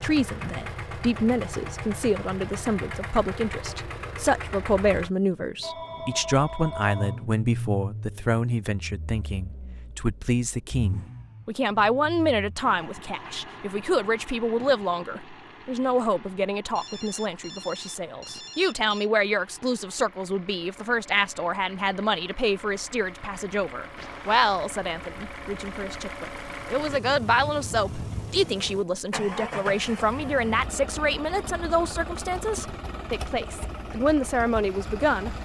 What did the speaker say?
Treason, then. Deep menaces concealed under the semblance of public interest. Such were Colbert's maneuvers. Each dropped one eyelid when before the throne he ventured thinking 'twould please the king. We can't buy 1 minute at a time with cash. If we could, rich people would live longer. There's no hope of getting a talk with Miss Lantry before she sails. You tell me where your exclusive circles would be if the first Astor hadn't had the money to pay for his steerage passage over. Well, said Anthony, reaching for his checkbook, it was a good bottle of soap. Do you think she would listen to a declaration from me during that 6 or 8 minutes under those circumstances? Take place. And when the ceremony was begun,